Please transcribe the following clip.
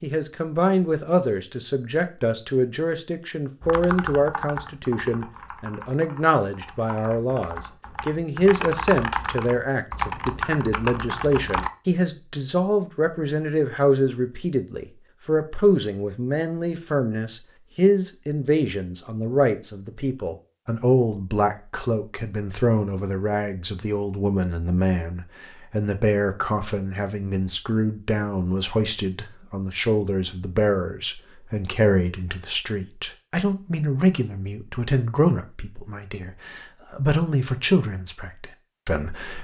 he has combined with others to subject us to a jurisdiction foreign to our Constitution and unacknowledged by our laws. Giving his assent to their acts of pretended legislation, he has dissolved representative houses repeatedly for opposing with manly firmness his invasions on the rights of the people. An old black cloak had been thrown over the rags of the old woman and the man, and the bare coffin, having been screwed down, was hoisted on the shoulders of the bearers and carried into the street. I don't mean a regular mute to attend grown-up people, my dear, but only for children's practice.